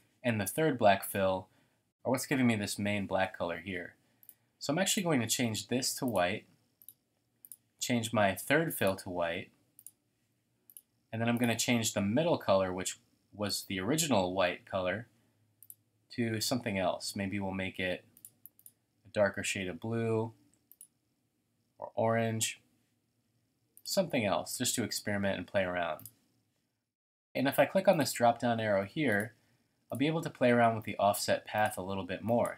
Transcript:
and the third black fill are what's giving me this main black color here. So I'm actually going to change this to white, change my third fill to white, and then I'm going to change the middle color, which was the original white color, to something else. Maybe we'll make it a darker shade of blue or orange, something else, just to experiment and play around. And if I click on this drop down arrow here, I'll be able to play around with the offset path a little bit more.